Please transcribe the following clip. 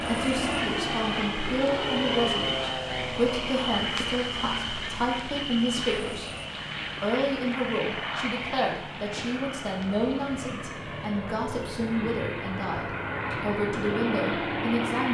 as their soldiers found him pale and irresolute, with the hand still clasped tightly in his fingers. Early in her rule, she declared that she would stand no nonsense, and gossip soon withered and died. Over to the window and examined